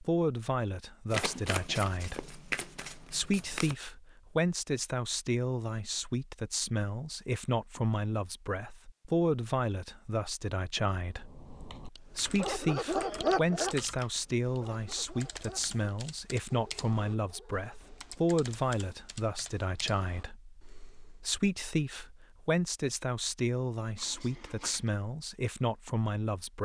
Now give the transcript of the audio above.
Forward, violet, thus did I chide. Sweet thief, whence didst thou steal thy sweet that smells, if not from my love's breath? Forward, violet, thus did I chide. Sweet thief, whence didst thou steal thy sweet that smells, if not from my love's breath? Forward, violet, thus did I chide. Sweet thief, whence didst thou steal thy sweet that smells, if not from my love's breath?